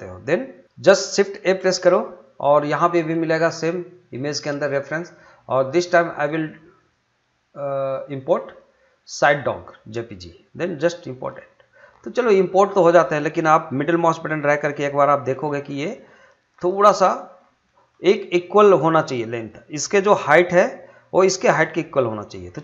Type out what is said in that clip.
सकते हो। Then just shift ए press करो और यहाँ पे भी मिलेगा सेम इमेज के अंदर रेफरेंस, और this time I will import side dog JPG, then just import it. तो चलो इंपोर्ट तो हो जाते हैं, लेकिन आप मिडिल माउस बटन ड्रैग करके एक बार आप देखोगे कि ये थोड़ा सा एक इक्वल होना चाहिए लेंथ, इसके जो हाइट है वो इसके हाइट के इक्वल होना चाहिए। तो